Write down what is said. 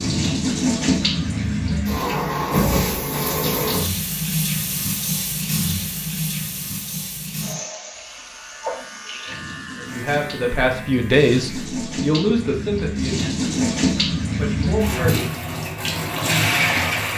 You have for the past few days, you'll lose the sympathy, but you won't hurt it.